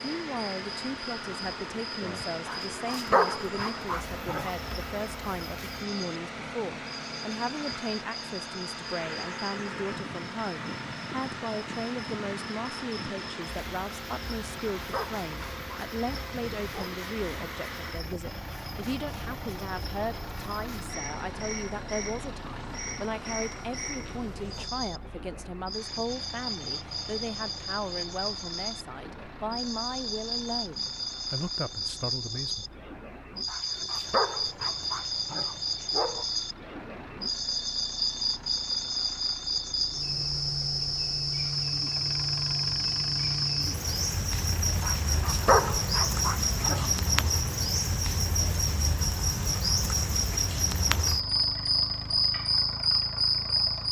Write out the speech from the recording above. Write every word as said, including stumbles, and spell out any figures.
Meanwhile, the two plotters had betaken themselves to the same house whither Nicholas had repaired for the first time but a few mornings before, and having obtained access to Mister Bray and found his daughter from home, had, by a train of the most masterly approaches that Ralph's utmost skill could frame, at length laid open the real object of their visit. If you don't happen to have heard of the time, sir, I tell you that there was a time when I carried every point in triumph against her mother's whole family, though they had power and wealth on their side, by my will alone. I looked up in startled amazement.